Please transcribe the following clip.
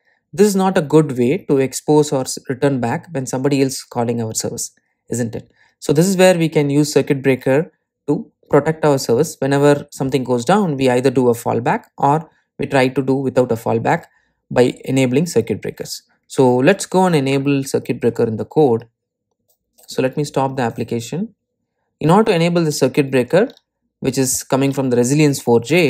This is not a good way to expose or return back when somebody else is calling our service, isn't it? So this is where we can use circuit breaker to protect our service. Whenever something goes down, we either do a fallback or we try to do without a fallback by enabling circuit breakers. So let's go and enable circuit breaker in the code. So let me stop the application. In order to enable the circuit breaker, which is coming from the Resilience 4J,